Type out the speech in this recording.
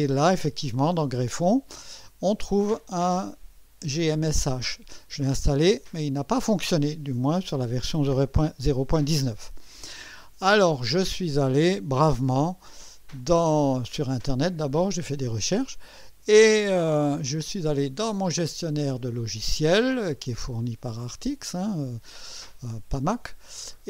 Et là, effectivement, dans Greffon, on trouve un GMSH. Je l'ai installé, mais il n'a pas fonctionné, du moins sur la version 0.19. Alors, je suis allé bravement sur Internet. D'abord, j'ai fait des recherches et je suis allé dans mon gestionnaire de logiciels qui est fourni par Artix, pas Mac.